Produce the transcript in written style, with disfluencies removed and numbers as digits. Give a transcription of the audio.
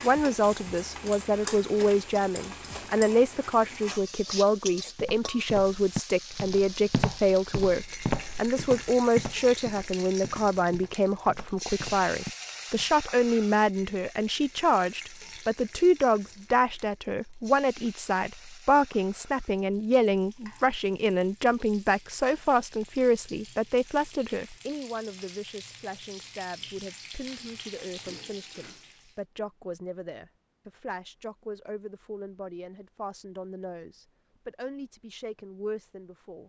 One result of this was that it was always jamming, and unless the cartridges were kept well greased the empty shells would stick and the ejector fail to work, and this was almost sure to happen when the carbine became hot from quick firing. The shot only maddened her, and she charged, but the 2 dogs dashed at her, one at each side, barking, snapping and yelling, rushing in and jumping back so fast and furiously that they flustered her. Any one of the vicious flashing stabs would have pinned him to the earth and finished him, but Jock was never there. The flash, Jock was over the fallen body and had fastened on the nose, but only to be shaken worse than before.